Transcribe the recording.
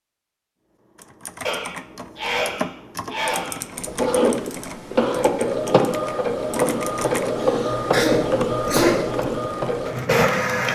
(no speech)